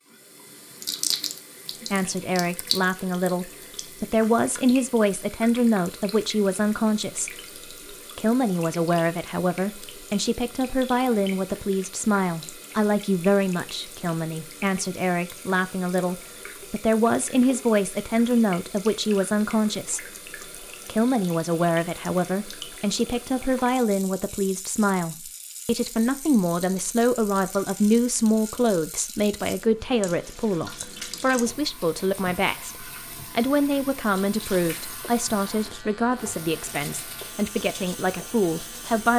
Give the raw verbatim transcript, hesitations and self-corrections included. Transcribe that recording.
answered Eric, laughing a little, but there was in his voice a tender note of which he was unconscious. Kilmeny was aware of it, however, and she picked up her violin with a pleased smile. "I like you very much, Kilmeny," answered Eric, laughing a little, but there was in his voice a tender note of which he was unconscious. Kilmeny was aware of it, however, and she picked up her violin with a pleased smile. "It is for nothing more than the slow arrival of new small clothes made by a good tailor at Porlock, for I was wishful to look my best, and when they were come and approved, I started, regardless of the expense, and forgetting, like a fool, how